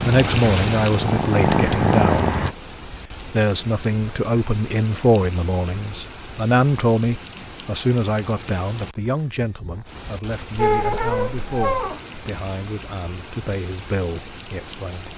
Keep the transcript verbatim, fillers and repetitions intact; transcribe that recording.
The next morning I was a bit late getting down. There's nothing to open the inn for in the mornings. Nan told me as soon as I got down that the young gentleman had left nearly an hour before, behind with Anne to pay his bill, he explained.